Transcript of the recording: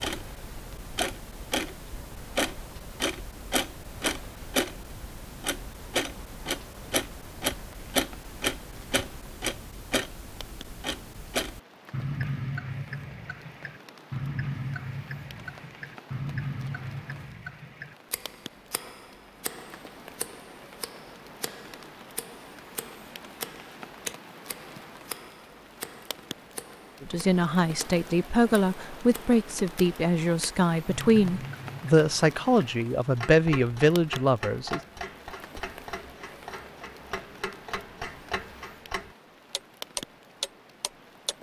In a high stately pergola with breaks of deep azure sky between. The psychology of a bevy of village lovers is